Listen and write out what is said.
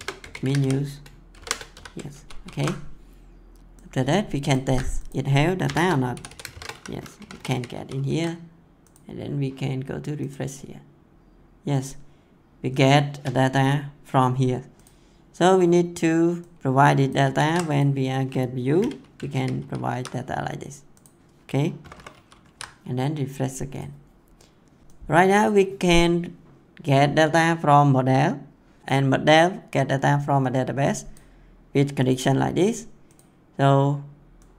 menus. Yes, okay. After that, we can test it have data or not. Yes, we can get in here, and then we can go to refresh here. Yes, we get data from here. So we need to provide the data when we are get view. We can provide data like this. Okay, and then refresh again. Right now we can get data from model, and model get data from a database with condition like this. So